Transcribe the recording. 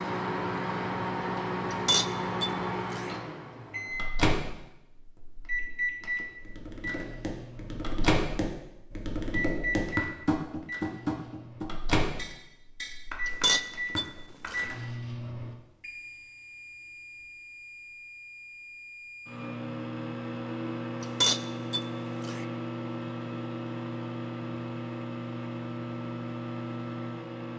(no speech)